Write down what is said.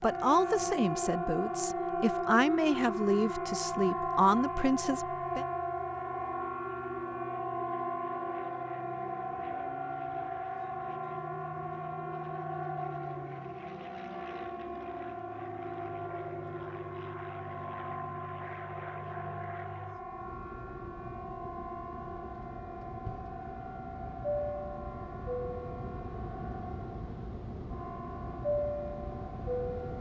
"But all the same," said Boots, "if I may have leave to sleep on the prince's bed."